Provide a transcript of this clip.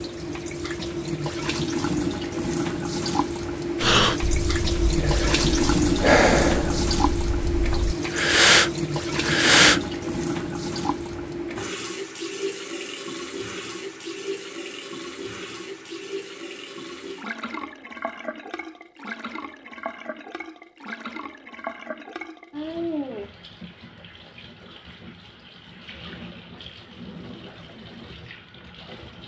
(no speech)